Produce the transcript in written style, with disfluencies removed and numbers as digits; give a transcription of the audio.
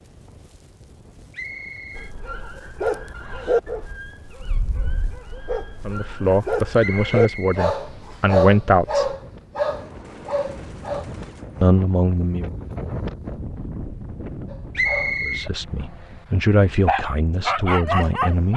On the floor. That's why the motionless warden and went out. None among the mule resist me. And should I feel kindness towards my enemy?